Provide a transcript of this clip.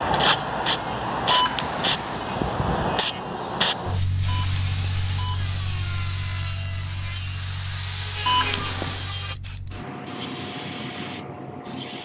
(no speech)